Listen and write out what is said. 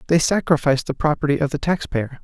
they sacrificed the property of the taxpayer.